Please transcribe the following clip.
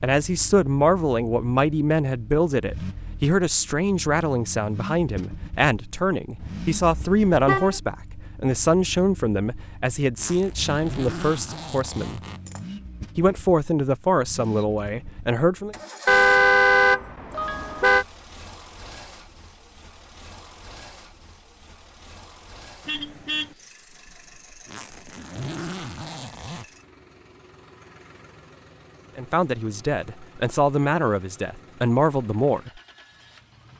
and as he stood marveling what mighty men had builded it, he heard a strange rattling sound behind him, and, turning, he saw 3 men on horseback, and the sun shone from them as he had seen it shine from the first horseman. He went forth into the forest some little way, and heard from the and found that he was dead, and saw the manner of his death, and marveled the more.